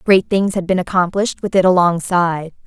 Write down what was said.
Great things had been accomplished with it alongside.